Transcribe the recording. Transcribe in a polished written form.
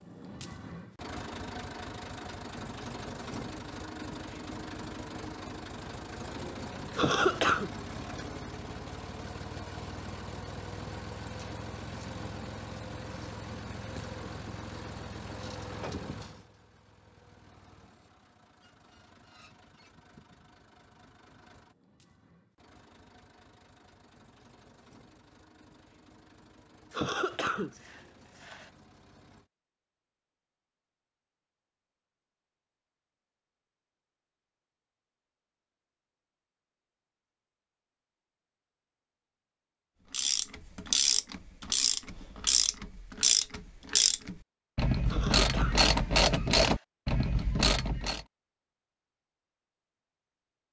(no speech)